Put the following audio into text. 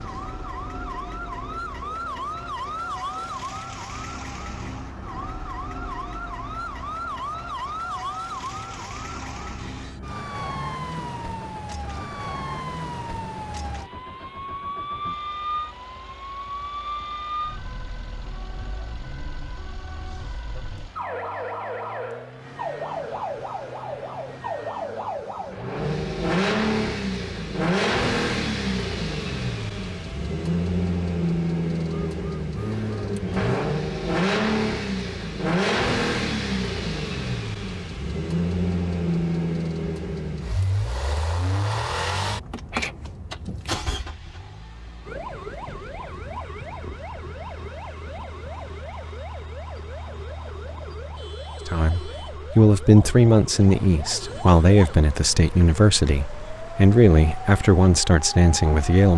You will have been 3 months in the East, while they have been at the State University. And really, after one starts dancing with Yale